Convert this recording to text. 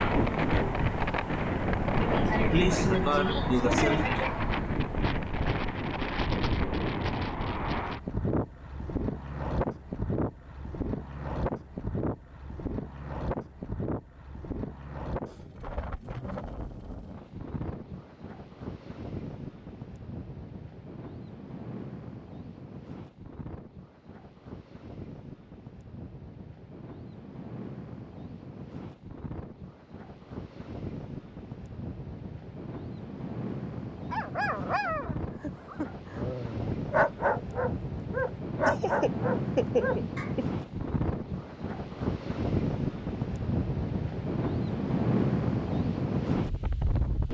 Please record yourself.